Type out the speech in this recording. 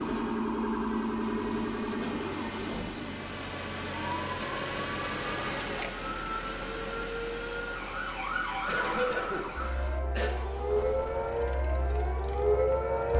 (no speech)